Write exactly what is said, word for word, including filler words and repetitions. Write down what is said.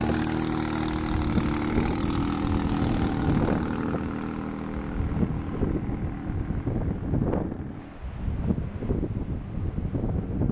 (no speech)